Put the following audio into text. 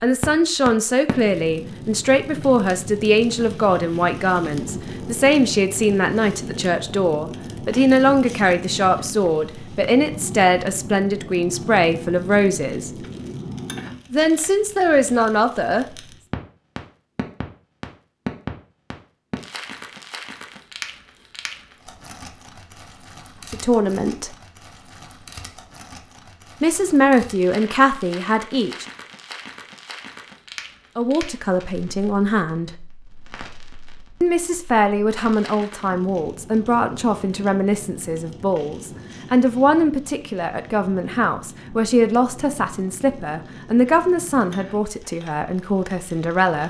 And the sun shone so clearly, and straight before her stood the angel of God in white garments, the same she had seen that night at the church door. But he no longer carried the sharp sword, but in its stead a splendid green spray full of roses. Then, since there is none other, the tournament. Mrs. Merrithew and Cathy had each a watercolour painting on hand. Mrs. Fairley would hum an old-time waltz and branch off into reminiscences of balls, and of one in particular at Government House, where she had lost her satin slipper, and the governor's son had brought it to her and called her Cinderella.